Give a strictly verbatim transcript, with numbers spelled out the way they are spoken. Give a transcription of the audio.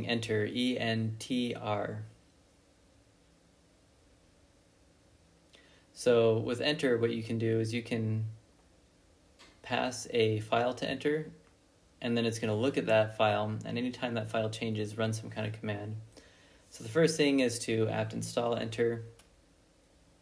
Enter E N T R. So with enter, what you can do is you can pass a file to enter, and then it's going to look at that file, and anytime that file changes, run some kind of command. So the first thing is to apt install enter.